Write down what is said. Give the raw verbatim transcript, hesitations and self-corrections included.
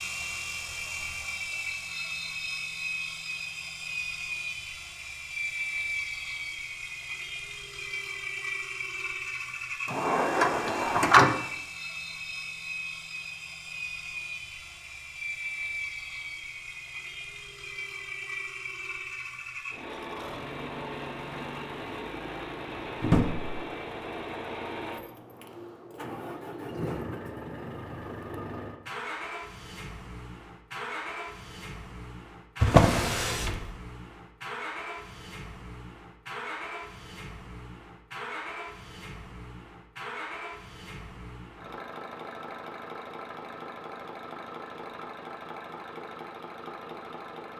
(no speech)